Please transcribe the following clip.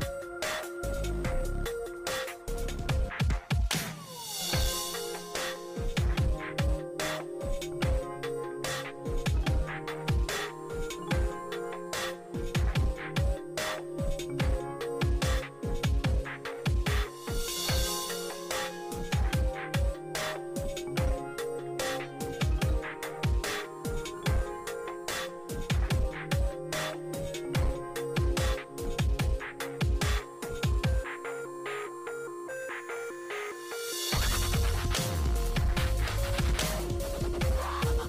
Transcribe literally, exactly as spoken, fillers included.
(no speech)